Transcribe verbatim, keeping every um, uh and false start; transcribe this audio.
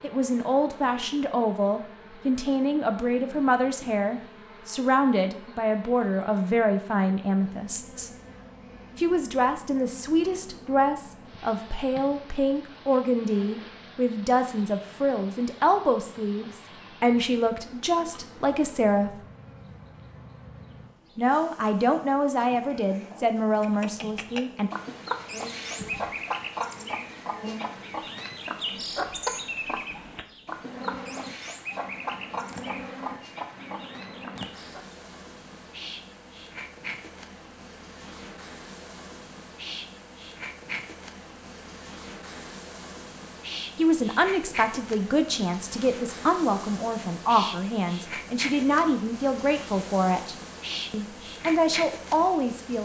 It was an old-fashioned oval, containing a braid of her mother's hair, surrounded by a border of very fine amethysts. She was dressed in the sweetest dress of pale pink organdie, with dozens of frills and elbow sleeves, and she looked just like a seraph. "No, I don't know as I ever did," said Marilla mercilessly, and here was an unexpectedly good chance to get this unwelcome orphan off her hands, and she did not even feel grateful for it. "And I shall always feel